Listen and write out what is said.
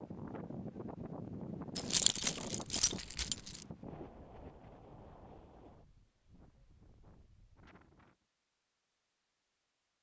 (no speech)